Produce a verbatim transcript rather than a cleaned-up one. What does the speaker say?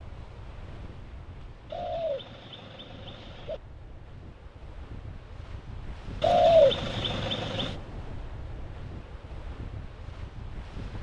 (no speech)